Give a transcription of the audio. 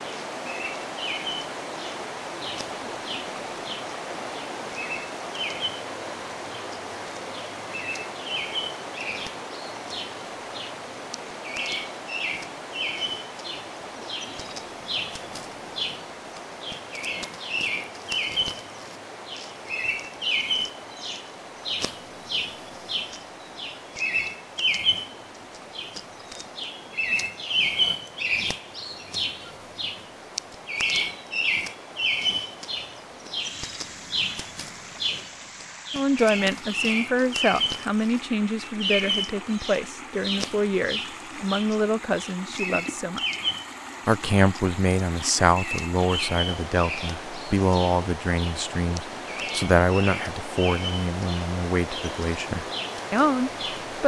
Enjoyment of seeing for herself how many changes for the better had taken place during the 4 years among the little cousins she loved so much. Our camp was made on the south or lower side of the delta, below all the draining streams, so that I would not have to ford any of them on my way to the glacier. My own,